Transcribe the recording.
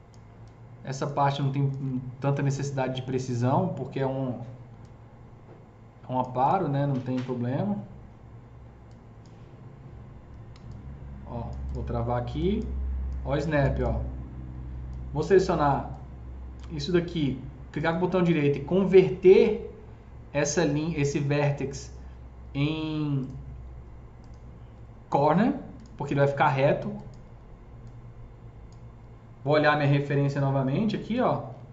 Essa parte não tem tanta necessidade de precisão, porque é um aparo, né? Não tem problema. Ó, vou travar aqui. Ó, Snap, ó. Vou selecionar isso daqui, clicar com o botão direito e converter essa linha, esse vértex em corner, porque ele vai ficar reto. Vou olhar minha referência novamente aqui, ó.